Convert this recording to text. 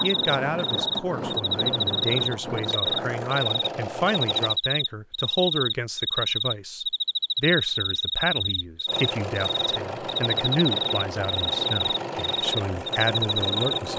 He had got out of his course one night in the dangerous ways off Crane Island, and finally dropped anchor to hold her against the crush of ice. There, sir, is the paddle he used, if you doubt the tale, and the canoe lies out in the snow, showing the admirable alertness